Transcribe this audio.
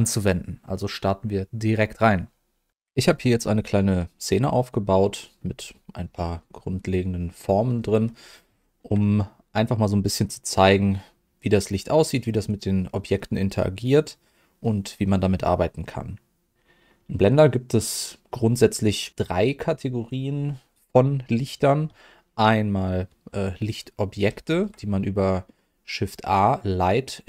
anzuwenden. Also starten wir direkt rein. Ich habe hier jetzt eine kleine Szene aufgebaut mit ein paar grundlegenden Formen drin, um einfach mal so ein bisschen zu zeigen, wie das Licht aussieht, wie das mit den Objekten interagiert und wie man damit arbeiten kann. In Blender gibt es grundsätzlich 3 Kategorien von Lichtern. Einmal Lichtobjekte, die man über Shift-A Light